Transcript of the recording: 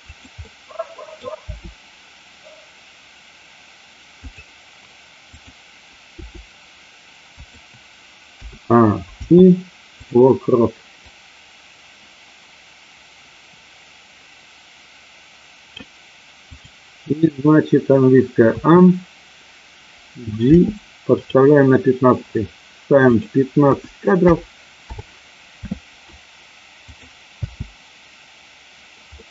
И воркроп. И значит английское am, G подставляем на 15. Ставим 15 кадров.